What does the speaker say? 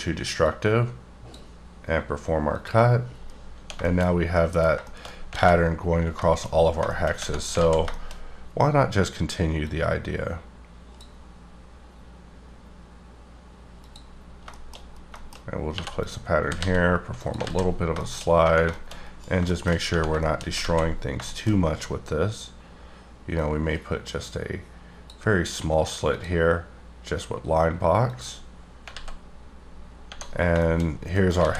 to destructive and perform our cut. And now we have that pattern going across all of our hexes. So why not just continue the idea? And we'll just place a pattern here, perform a little bit of a slide, and just make sure we're not destroying things too much with this. You know, we may put just a very small slit here, just with line box. And here's our